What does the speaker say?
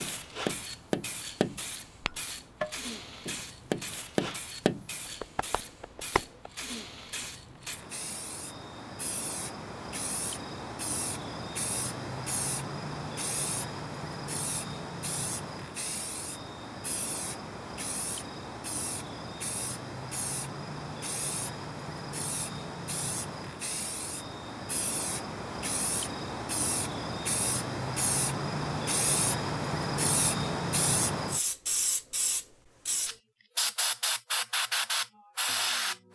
(no speech)